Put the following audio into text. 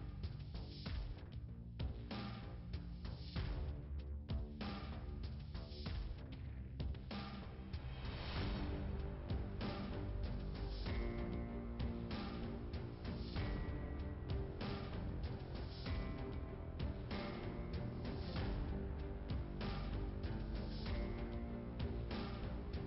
(no speech)